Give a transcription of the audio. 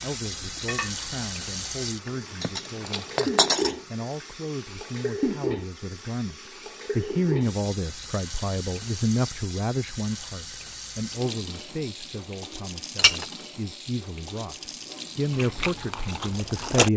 elders with golden crowns, and holy virgins with golden heads, and all clothed with immortality as with a garment. The hearing of all this, cried Pliable, is enough to ravish one's heart. An overly face, says old Thomas Shepard, is easily wrought. Begin their portrait painting with a study